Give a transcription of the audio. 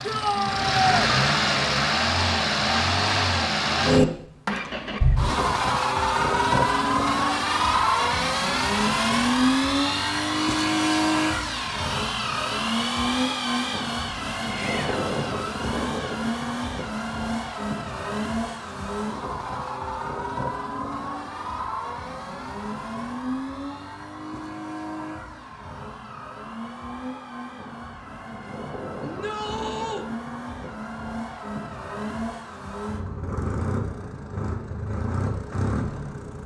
(no speech)